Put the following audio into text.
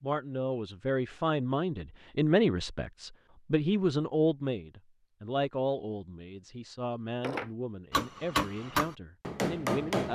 Martineau was very fine-minded in many respects, but he was an old maid, and like all old maids, he saw man and woman in every encounter, and in women